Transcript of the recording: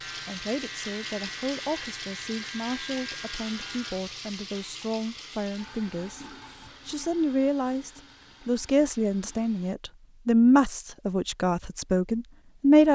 I heard it said that a whole orchestra seemed marshalled upon the keyboard under those strong, firm fingers. She suddenly realized, though scarcely understanding it, the must of which Garth had spoken, and made out